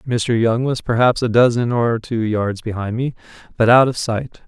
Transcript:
Mr. Young was perhaps a dozen or 2 yards behind me, but out of sight.